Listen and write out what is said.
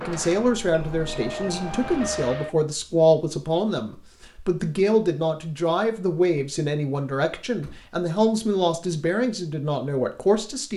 and sailors ran to their stations and took in sail before the squall was upon them. But the gale did not drive the waves in any one direction, and the helmsman lost his bearings and did not know what course to steer.